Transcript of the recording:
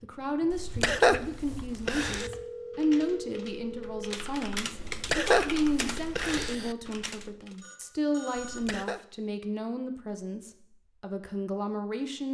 The crowd in the street heard the confused noises and noted the intervals of silence without being exactly able to interpret them, still light enough to make known the presence of a conglomeration